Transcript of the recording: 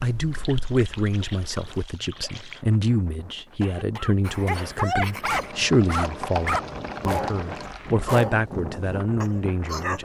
I do forthwith range myself with the gypsy. And you, Midge, he added, turning to one of his company, surely you will follow on the herd, or fly backward to that unknown danger which